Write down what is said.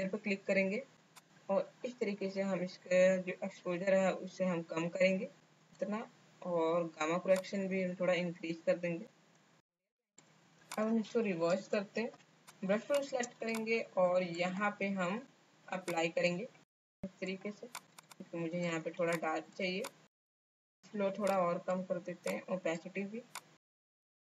पर क्लिक करेंगे और इस तरीके से हम इसका जो एक्सपोजर है उसे हम कम करेंगे इतना, और गामा करेक्शन भी हम थोड़ा इंक्रीज कर देंगे। अब हम इसको रिवर्स करते हैं, ब्रश टूल सेलेक्ट करेंगे और यहाँ पे हम अप्लाई करेंगे इस तरीके से, क्योंकि मुझे यहाँ पे थोड़ा डार्क चाहिए। फ्लो थोड़ा और कम कर देते हैं, ओपेसिटी भी।